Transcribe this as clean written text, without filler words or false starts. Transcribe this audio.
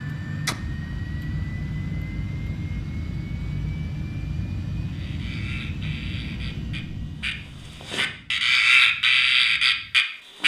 (no speech)